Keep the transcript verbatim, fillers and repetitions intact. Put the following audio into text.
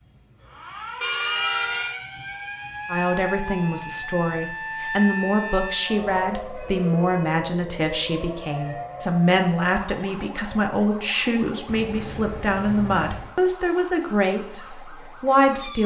Child, everything was a story, and the more books she read, the more imaginative she became. Some men laughed at me because my old shoes made me slip down in the mud. There was a great, wide steel